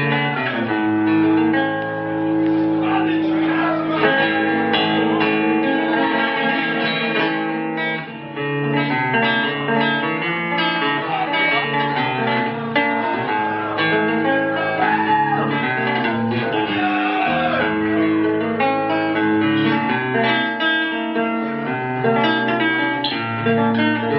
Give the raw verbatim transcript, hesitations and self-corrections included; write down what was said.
(no speech)